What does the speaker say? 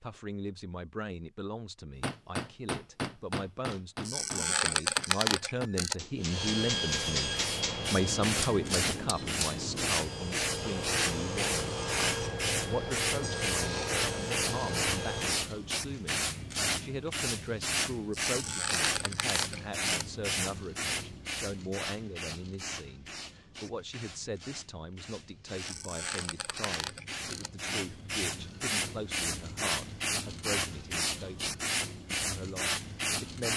Puffering lives in my brain, it belongs to me. I kill it, but my bones do not belong to me, and I return them to him who lent them to me. May some poet make a cup of my skull on the springs of new wine. What reproach can I make? What harm can that reproach sue me? She had often addressed cruel reproaches to me, and had, perhaps on certain other occasions, shown more anger than in this scene. But what she had said this time was not dictated by offended pride. It was the truth which, hidden closely in her heart, had broken it in its statement. Her life,